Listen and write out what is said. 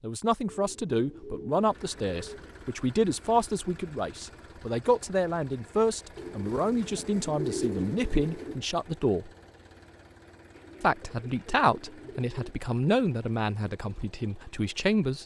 There was nothing for us to do but run up the stairs, which we did as fast as we could race, but they got to their landing first and we were only just in time to see them nip in and shut the door. Fact had leaked out, and it had become known that a man had accompanied him to his chambers